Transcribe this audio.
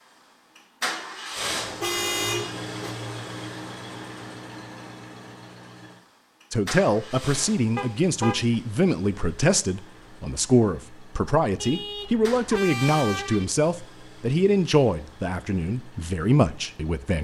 Totel, a proceeding against which he vehemently protested on the score of propriety, he reluctantly acknowledged to himself that he had enjoyed the afternoon very much with Van